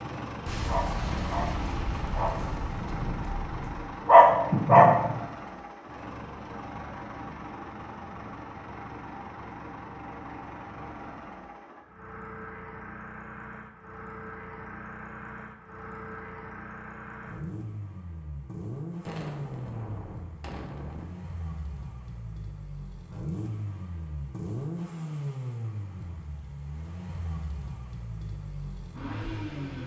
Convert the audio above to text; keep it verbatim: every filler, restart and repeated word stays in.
(no speech)